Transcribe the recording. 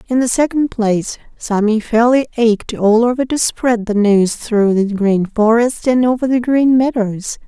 In the second place, Sammy fairly ached all over to spread the news through the green forest and over the green meadows.